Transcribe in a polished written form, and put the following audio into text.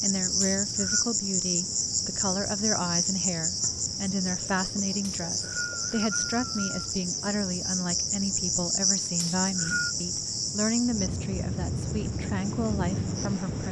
in their rare physical beauty, the color of their eyes and hair, and in their fascinating dress. They had struck me as being utterly unlike any people ever seen by me. Learning the mystery of that sweet, tranquil life from her